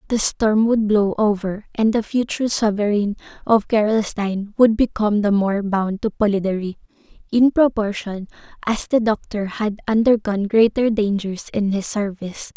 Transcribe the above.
the storm would blow over and the future sovereign of Gerolstein would become the more bound to Polidori, in proportion as the doctor had undergone greater dangers in his service.